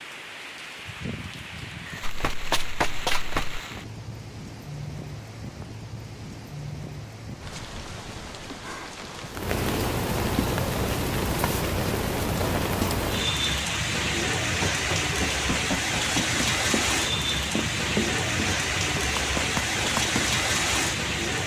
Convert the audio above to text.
(no speech)